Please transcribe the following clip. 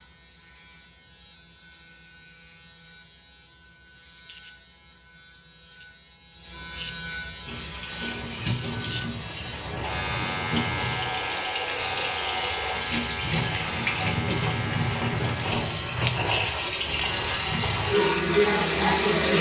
(no speech)